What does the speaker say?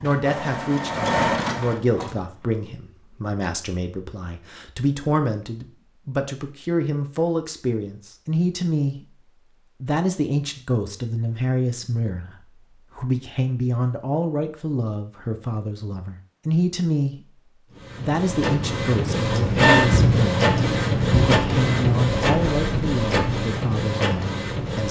nor death hath reached him, nor guilt doth bring him, my master made reply, to be tormented, but to procure him full experience. And he to me, that is the ancient ghost of the Nepharious Myrrha, who became beyond all rightful love her father's lover. And he to me, that is the ancient ghost of the Nepharious Myrrha, who became beyond all rightful love her father's lover.